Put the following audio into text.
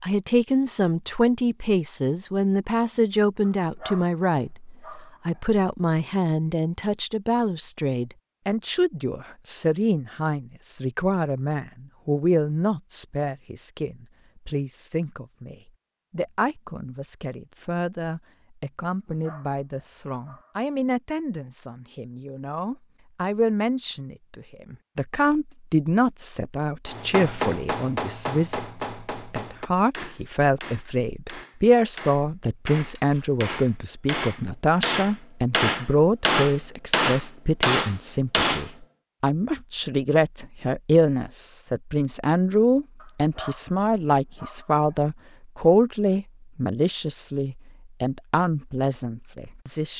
I had taken some 20 paces when the passage opened out to my right. I put out my hand and touched a balustrade. "And should your Serene Highness require a man who will not spare his skin, please think of me." The icon was carried further, accompanied by the throng. "I am in attendance on him, you know. I will mention it to him." The Count did not set out cheerfully on this visit. At heart he felt afraid. Pierre saw that Prince Andrew was going to speak of Natásha, and his broad face expressed pity and sympathy. "I much regret her illness," said Prince Andrew, and he smiled like his father, coldly, maliciously, and unpleasantly. This